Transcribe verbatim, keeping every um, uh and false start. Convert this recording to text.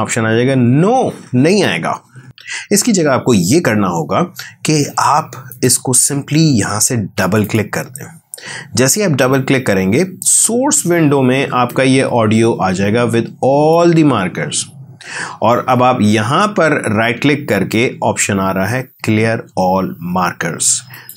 Option आ जाएगा no, नहीं आएगा। इसकी जगह आपको ये करना होगा कि आप इसको सिंपली यहाँ से डबल क्लिक कर दें। जैसे ही आप डबल क्लिक करेंगे सोर्स विंडो में आपका ये ऑडियो आ जाएगा विद ऑल द मार्कर्स, और अब आप यहाँ पर राइट क्लिक करके ऑप्शन आ रहा है क्लियर ऑल मार्कर्स,